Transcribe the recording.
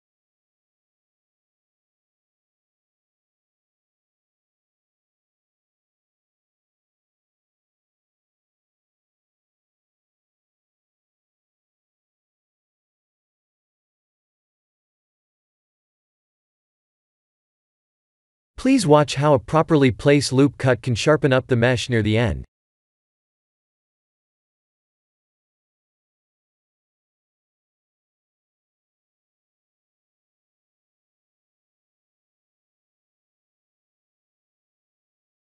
Please watch how a properly placed loop cut can sharpen up the mesh near the end.